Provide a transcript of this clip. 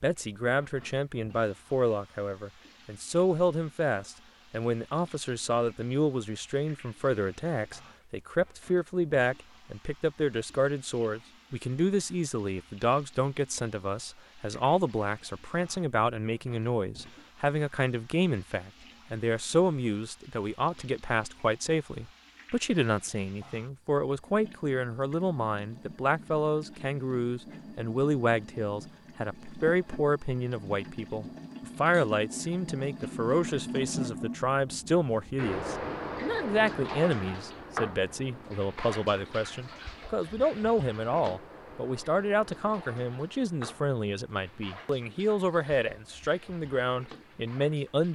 Betsy grabbed her champion by the forelock, however, and so held him fast, and when the officers saw that the mule was restrained from further attacks, they crept fearfully back and picked up their discarded swords. We can do this easily if the dogs don't get scent of us, as all the blacks are prancing about and making a noise, having a kind of game in fact, and they are so amused that we ought to get past quite safely. But she did not say anything, for it was quite clear in her little mind that blackfellows, kangaroos, and willy wagtails had a very poor opinion of white people. The firelight seemed to make the ferocious faces of the tribe still more hideous. "We're not exactly enemies," said Betsy, a little puzzled by the question, "because we don't know him at all, but we started out to conquer him, which isn't as friendly as it might be." Pulling heels over head and striking the ground in many